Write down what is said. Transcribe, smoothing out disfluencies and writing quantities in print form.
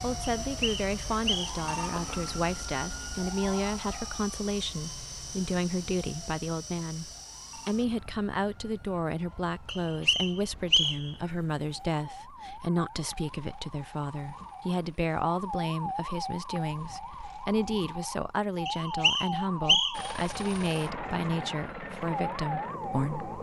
Old Sedley grew very fond of his daughter after his wife's death, and Amelia had her consolation in doing her duty by the old man. Emmy had come out to the door in her black clothes and whispered to him of her mother's death, and not to speak of it to their father. He had to bear all the blame of his misdoings, and indeed was so utterly gentle and humble as to be made by nature for a victim born.